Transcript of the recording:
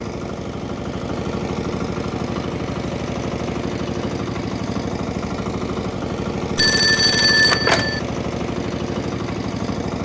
(no speech)